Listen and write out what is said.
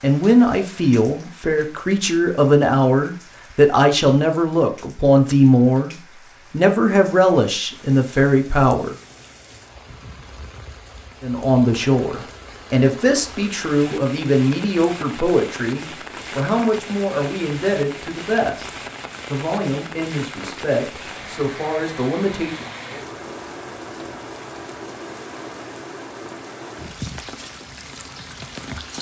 And when I feel, fair creature of an hour, that I shall never look upon thee more, never have relish in the fairy power, than on the shore. And if this be true of even mediocre poetry, well, how much more are we indebted to the best? The volume, in this respect, so far as the limitation